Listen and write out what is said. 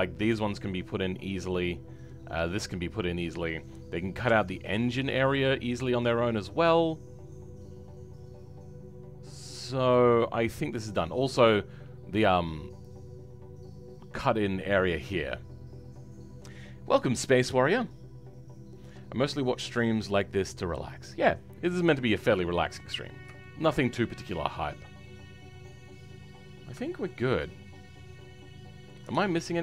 Like these ones can be put in easily. This can be put in easily. They can cut out the engine area easily on their own as well. So I think this is done. Also, the cut-in area here. Welcome, Space Warrior. I mostly watch streams like this to relax. Yeah, this is meant to be a fairly relaxing stream. Nothing too particular hype. I think we're good. Am I missing anything?